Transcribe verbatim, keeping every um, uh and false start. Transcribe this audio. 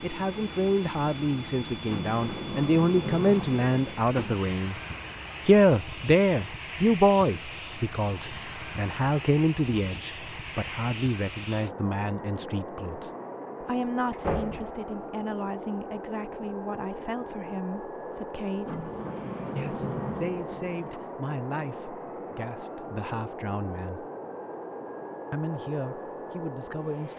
It hasn't rained hardly since we came down, and they only come in to land out of the rain. "Here! There! You boy!" he called, and Hal came in to the edge, but hardly recognized the man in street clothes. "I am not interested in analyzing exactly what I felt for him," said Kate. "Yes, they saved my life," gasped the half-drowned man. "I'm in here," he would discover instantly.